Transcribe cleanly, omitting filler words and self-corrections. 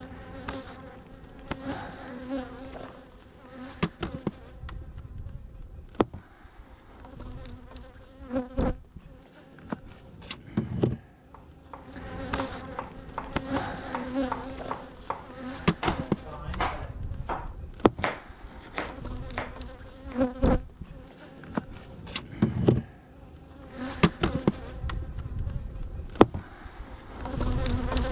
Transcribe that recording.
(no speech)